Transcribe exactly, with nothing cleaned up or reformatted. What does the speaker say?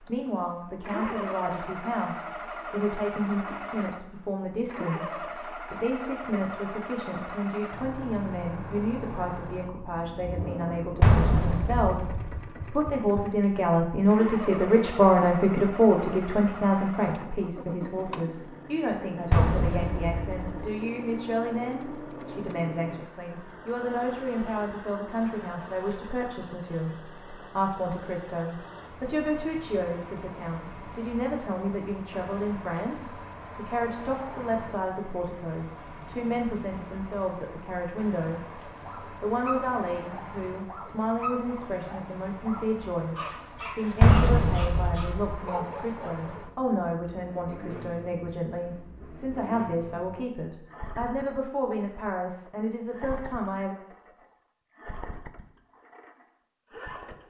Meanwhile, the Count had arrived at his house. It had taken him six minutes to perform the distance, but these six minutes were sufficient to induce twenty young men who knew the price of the equipage they had been unable to purchase themselves, to put their horses in a gallop in order to see the rich foreigner who could afford to give twenty thousand francs apiece for his horses. You don't think I talk with a Yankee accent, do you, Miss Shirley-Man? She demanded anxiously. You are the notary empowered to sell the country house that I wish to purchase, monsieur, asked Monte Cristo. Monsieur Bertuccio, said the Count, did you never tell me that you had travelled in France? The carriage stopped at the left side of the portico. Two men presented themselves at the carriage window. The one was Ali, who, smiling with an expression of the most sincere joy, seemed eagerly repaid by a new look from Monte Cristo. Oh no, returned Monte Cristo negligently. Since I have this, I will keep it. I have never before been at Paris, and it is the first time I have...